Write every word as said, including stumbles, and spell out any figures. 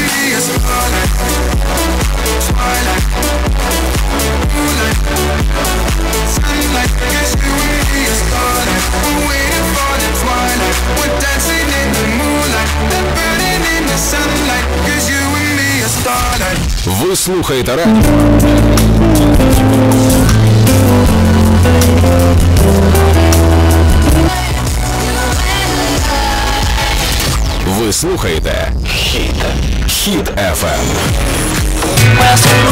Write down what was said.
be a starlight, twilight, moonlight, sunlight. Guess you would be a starlight. We're waiting for the twilight. We're dancing in the moonlight. They're burning in the sunlight. Guess you and me a starlight. Ви слухаєте радіо. Ви слухаєте Хіт Хіт еф ем.